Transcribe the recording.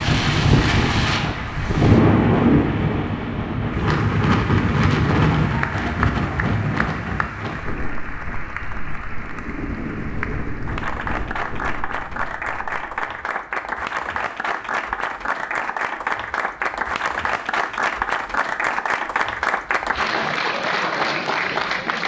(no speech)